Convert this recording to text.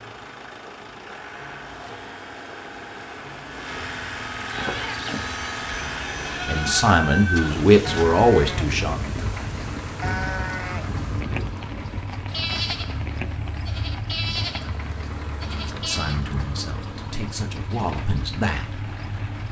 And Simon, whose wits were always too sharp. Said Simon to himself, to take such a walloping as that.